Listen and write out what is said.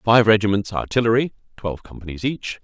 5 regiments artillery, 12 companies each,